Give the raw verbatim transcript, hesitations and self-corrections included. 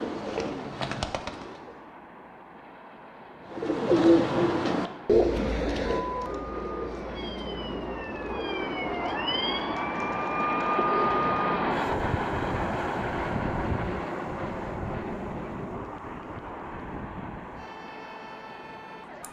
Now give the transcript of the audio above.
(no speech)